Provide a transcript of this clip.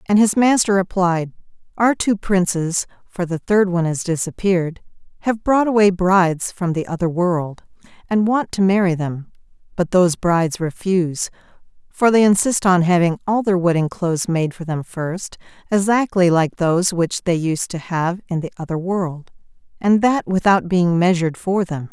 And his master replied, "Our 2 princes, for the 3rd one has disappeared, have brought away brides from the other world, and want to marry them. But those brides refuse, for they insist on having all their wedding clothes made for them first, exactly like those which they used to have in the other world, and that without being measured for them.